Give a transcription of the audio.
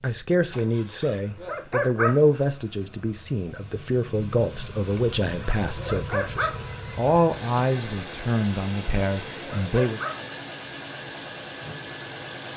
I scarcely need say that there were no vestiges to be seen of the fearful gulfs over which I had passed so cautiously. All eyes were turned on the pair, and they were